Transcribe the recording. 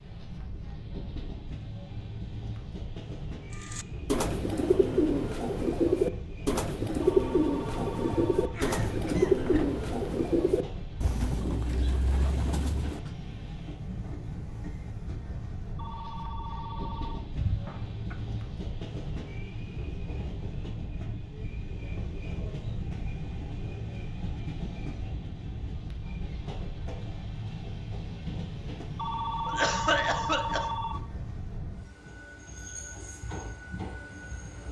(no speech)